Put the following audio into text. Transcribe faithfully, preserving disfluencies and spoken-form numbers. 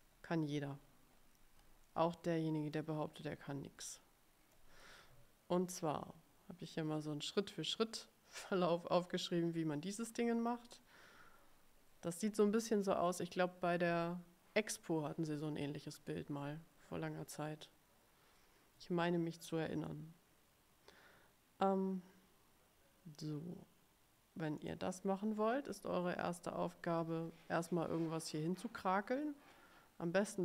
Kann jeder. Auch derjenige, der behauptet, er kann nichts. Und zwar habe ich hier mal so einen Schritt-für-Schritt-Verlauf aufgeschrieben, wie man dieses Ding macht. Das sieht so ein bisschen so aus, ich glaube bei der Expo hatten sie so ein ähnliches Bild mal, vor langer Zeit. Ich meine mich zu erinnern. Ähm, so, wenn ihr das machen wollt, ist eure erste Aufgabe, erstmal irgendwas hier hinzukrakeln. Am besten